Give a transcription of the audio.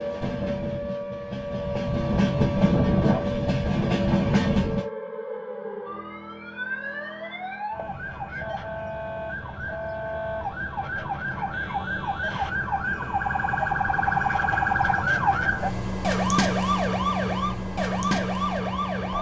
(no speech)